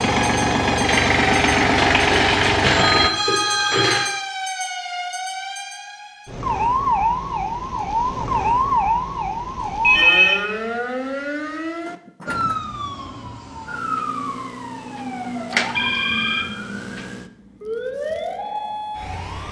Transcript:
(no speech)